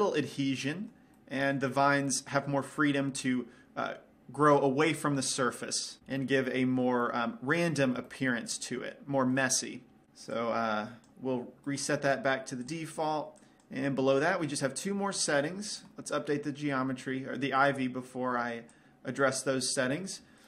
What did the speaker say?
adhesion, and the vines have more freedom to grow away from the surface and give a more random appearance to it, more messy. So we'll reset that back to the default, and below that we just have 2 more settings. Let's update the geometry, or the ivy, before I address those settings.